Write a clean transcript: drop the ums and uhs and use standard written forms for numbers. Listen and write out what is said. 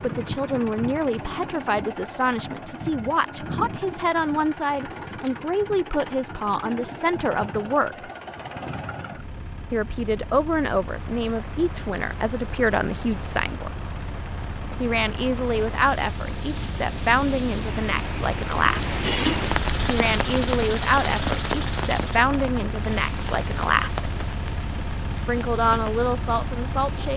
But the children were nearly petrified with astonishment to see Watch cock his head on one side and gravely put his paw on the center of the word. He repeated over and over the name of each winner as it appeared on the huge signboard. He ran easily without effort, each step bounding into the next like an elastic. He ran easily without effort, each step bounding into the next like an elastic. Sprinkled on a little salt from the salt shaker,